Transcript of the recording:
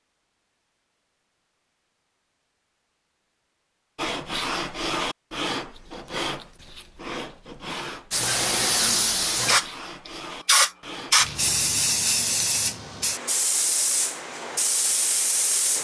(no speech)